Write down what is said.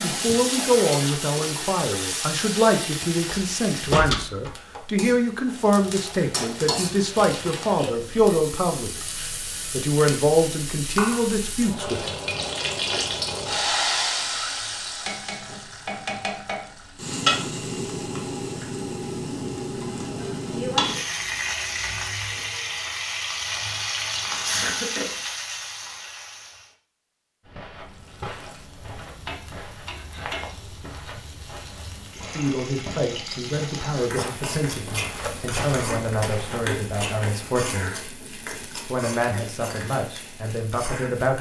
Before we go on with our inquiry, I should like, if you will consent to answer, to hear you confirm the statement that you disliked your father, Fyodor Pavlovich, that you were involved in continual disputes with him. On his plate, we read the paragraph attentively, and telling one another stories about our misfortunes. When a man has suffered much, and been buffeted about